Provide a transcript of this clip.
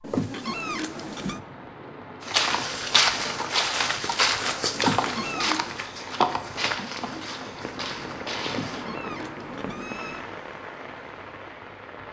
(no speech)